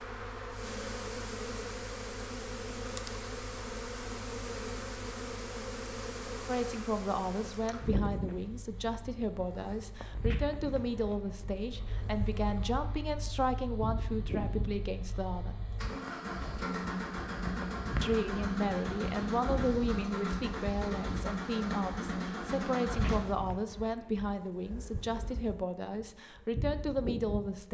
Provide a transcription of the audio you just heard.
Operating from the others went behind the wings, adjusted her bodice, returned to the middle of the stage, and began jumping and striking one foot rapidly against the other, drilling merrily, and one of the women with thick bare legs and thin arms, separating from the others, went behind the wings, adjusted her bodice, returned to the middle of the stage,